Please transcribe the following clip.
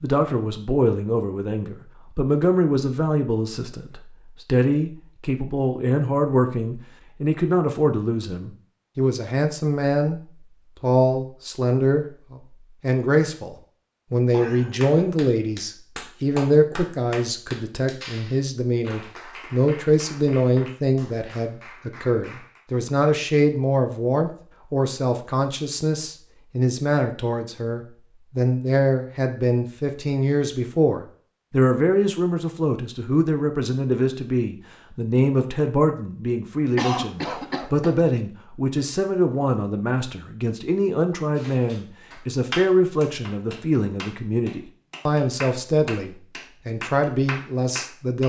The doctor was boiling over with anger. But Montgomery was a valuable assistant, steady, capable, and hard working, and he could not afford to lose him. He was a handsome man, tall, slender, and graceful. When they rejoined the ladies, even their quick eyes could detect in his demeanor no trace of the annoying thing that had occurred. There was not a shade more of warmth or self-consciousness in his manner towards her than there had been 15 years before. There are various rumors afloat as to who their representative is to be, the name of Ted Barton being freely mentioned. But the betting, which is 7-1 on the master against any untried man, is a fair reflection of the feeling of the community. Apply himself steadily and try to be less the